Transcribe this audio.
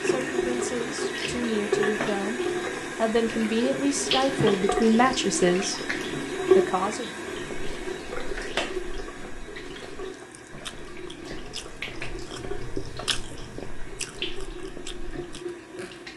Circumferences too near to the throne have been conveniently stifled between mattresses. The cause of